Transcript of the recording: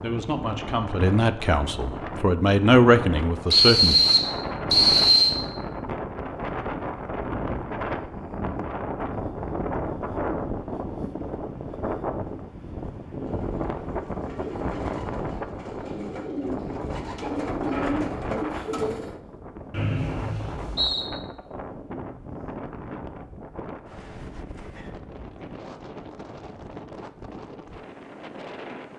There was not much comfort in that counsel, for it made no reckoning with the certainty.